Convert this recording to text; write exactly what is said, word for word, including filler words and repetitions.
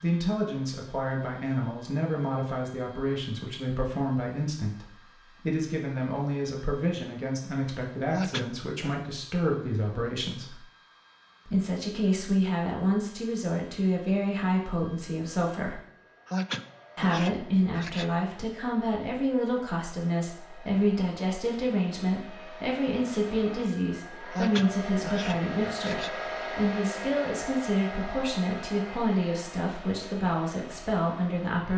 The intelligence acquired by animals never modifies the operations which they perform by instinct. It is given them only as a provision against unexpected accidents which might disturb these operations. In such a case, we have at once to resort to a very high potency of sulfur. Have it, in afterlife, to combat every little costiveness, every digestive derangement, every incipient disease, by means of his provided mixture, and his skill is considered proportionate to the quantity of stuff which the bowels expel under the operation.